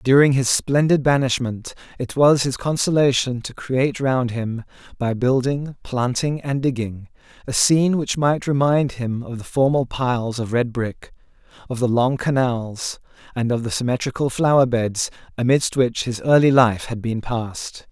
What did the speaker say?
During his splendid banishment, it was his consolation to create round him, by building, planting, and digging, a scene which might remind him of the formal piles of red brick, of the long canals, and of the symmetrical flower beds amidst which his early life had been passed.